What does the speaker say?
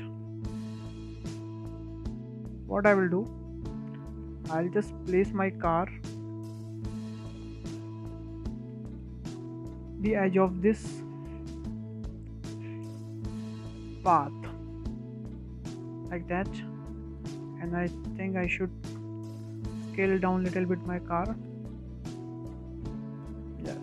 What I will do, I'll just place my car the edge of this path like that, and I think I should scale down a little bit my car. Yes,